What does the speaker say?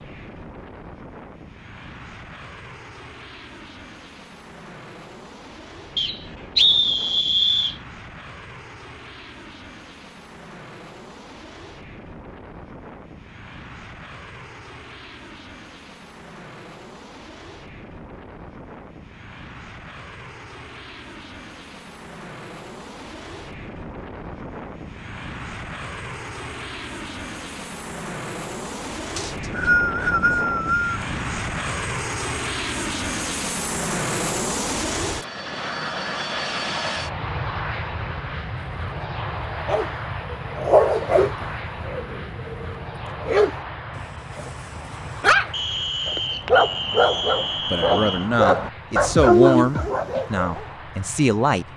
But I'd rather not. It's so warm. Now, and see a light.